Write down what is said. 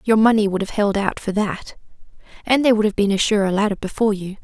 Your money would have held out for that, and there would have been a surer ladder before you.